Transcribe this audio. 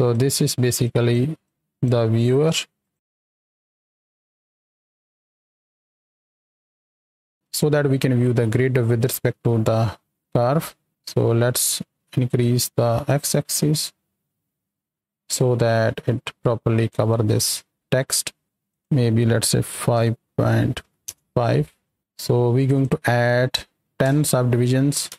So this is basically the viewer. So that we can view the grid with respect to the curve. So let's increase the x-axis so that it properly covers this text. Maybe let's say 5.5. So we're going to add 10 subdivisions